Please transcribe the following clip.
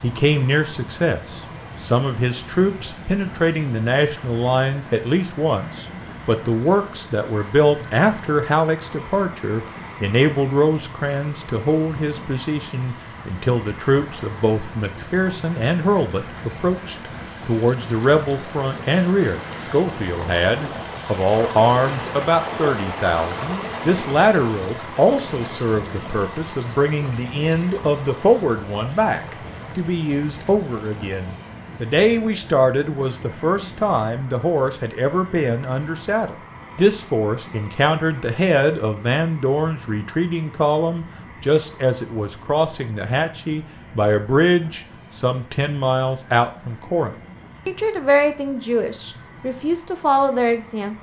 he came near success, some of his troops penetrating the National lines at least once, but the works that were built after Halleck's departure enabled Rosecrans to hold his position until the troops of both McPherson and Hurlbut approached towards the rebel front and rear. Schofield had, of all arms, about 30,000. This latter road also served the purpose of bringing the end of the forward one back, to be used over again. The day we started was the first time the horse had ever been under saddle. This force encountered the head of Van Dorn's retreating column just as it was crossing the Hatchie by a bridge some 10 miles out from Corinth. Hatred of everything Jewish, refused to follow their example.